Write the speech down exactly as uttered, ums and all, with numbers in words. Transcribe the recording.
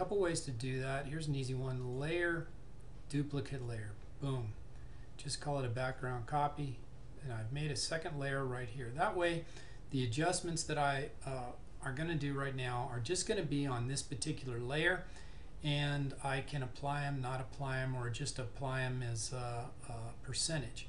A couple ways to do that. Here's an easy one. Layer, duplicate layer. Boom. Just call it a background copy, and I've made a second layer right here. That way the adjustments that I uh, are going to do right now are just going to be on this particular layer, and I can apply them, not apply them, or just apply them as a, a percentage.